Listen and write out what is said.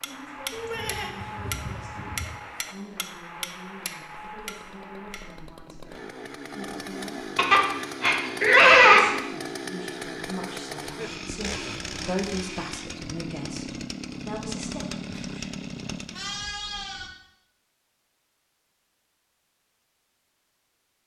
Both his basket and the guest. There was a step.